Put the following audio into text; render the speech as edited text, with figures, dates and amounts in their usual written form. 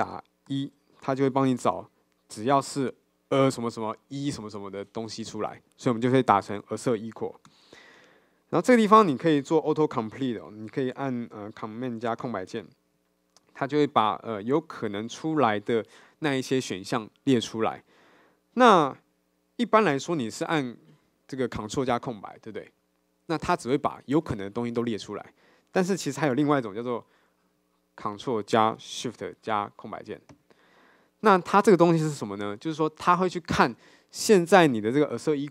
打1，它就会帮你找只要是什么什么1什么什么的东西出来，所以我们就可以打成 assert equal。然后这个地方你可以做 auto complete 你可以按command 加空白键，它就会把有可能出来的那一些选项列出来。那一般来说你是按这个 Ctrl 加空白，对不对？那它只会把有可能的东西都列出来。但是其实还有另外一种叫做 Ctrl 加 Shift 加空白键。那它这个东西是什么呢？就是说它会去看现在你的这个 assert